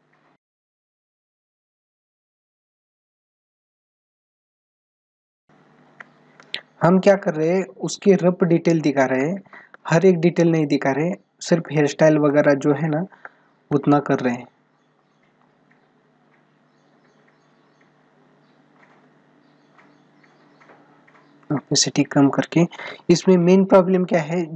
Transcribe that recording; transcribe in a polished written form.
हम क्या कर रहे हैं, उसके रफ डिटेल दिखा रहे हैं, हर एक डिटेल नहीं दिखा रहे, सिर्फ हेयर स्टाइल वगैरह जो है ना उतना कर रहे हैं। ऑपेसिटी कम करके। इसमें मेन प्रॉब्लम क्या है,